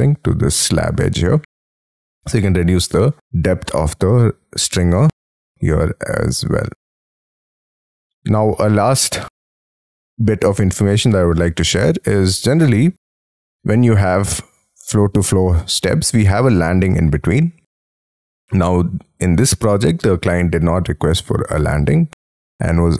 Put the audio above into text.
thing to this slab edge here. So you can reduce the depth of the stringer here as well. Now, a last bit of information that I would like to share is generally when you have flow-to-flow steps, we have a landing in between. Now, in this project, the client did not request for a landing and was